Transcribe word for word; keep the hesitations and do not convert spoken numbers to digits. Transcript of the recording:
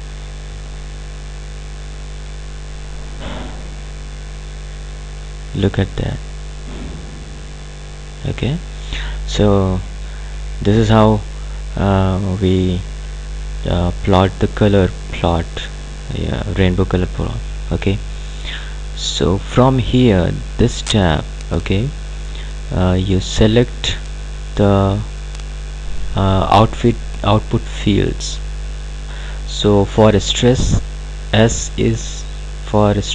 Look at that. Okay, so this is how uh, we uh, plot the color plot, yeah, rainbow color plot. Okay, so from here, this tab, okay, uh, you select the uh, outfit output fields. So for stress, S is for